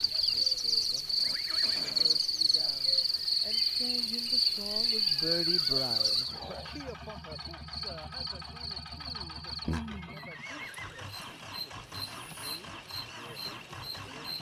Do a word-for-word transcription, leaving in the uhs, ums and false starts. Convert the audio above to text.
And singing the song with Birdie Brown.